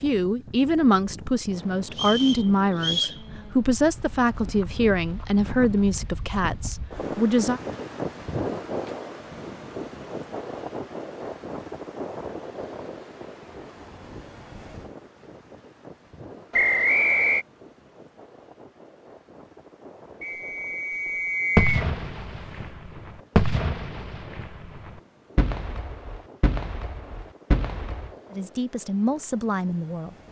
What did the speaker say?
Few, even amongst Pussy's most ardent admirers, who possess the faculty of hearing and have heard the music of cats, would desire that is deepest and most sublime in the world.